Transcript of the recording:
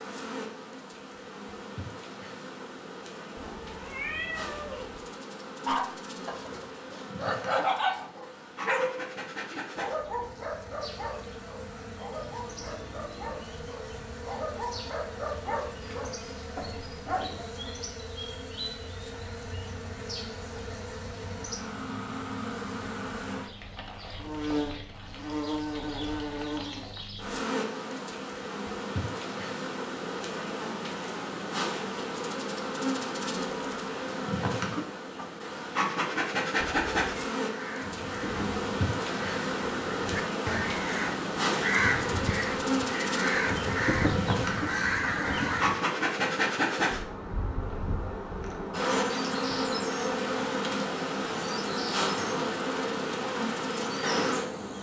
(no speech)